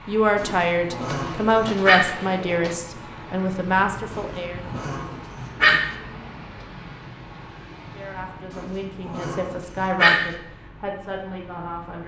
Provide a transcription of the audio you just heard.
You are tired. Come out and rest, my dearest. And with a masterful air, stare after them, winking as if a skyrocket had suddenly gone off under